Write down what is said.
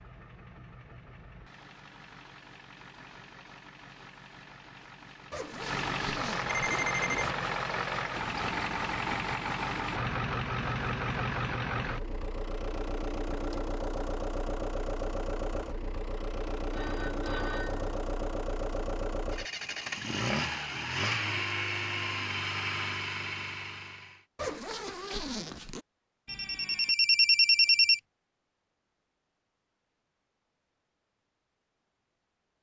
(no speech)